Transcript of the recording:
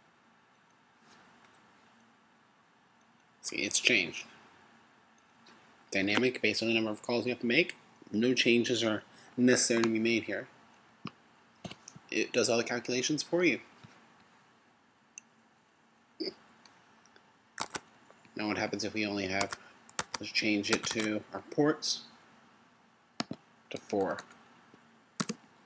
See, it's changed. Dynamic based on the number of calls you have to make. No changes are necessary to be made here. It does all the calculations for you. Now what happens if we only have, let's change it to our ports to 4.